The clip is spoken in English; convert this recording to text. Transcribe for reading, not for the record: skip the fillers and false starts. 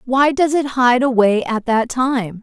Why does it hide away at that time?